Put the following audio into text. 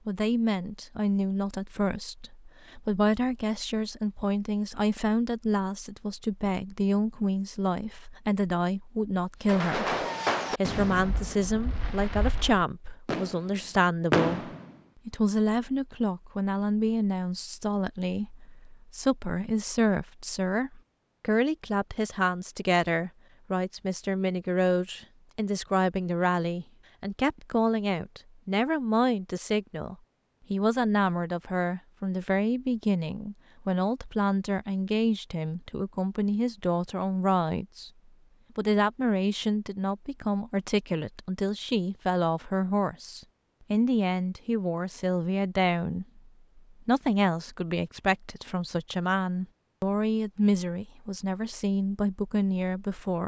What they meant I knew not at first, but by their gestures and pointings I found at last it was to beg the young queen's life, and that I would not kill her. His romanticism, like that of Champ, was understandable. It was 11 o'clock when Allenby announced stolidly, "Supper is served, sir." Curly clapped his hands together, writes Mr. Minnigerode, in describing the rally, and kept calling out, "Never mind the signal." He was enamoured of her from the very beginning, when old Planter engaged him to accompany his daughter on rides. But his admiration did not become articulate until she fell off her horse. In the end he wore Sylvia down. Nothing else could be expected from such a man. Glory and misery was never seen by buccaneer before.